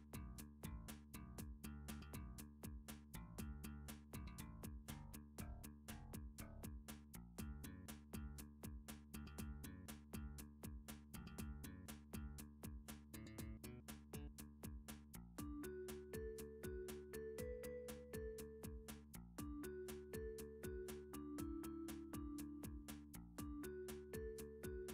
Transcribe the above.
(no speech)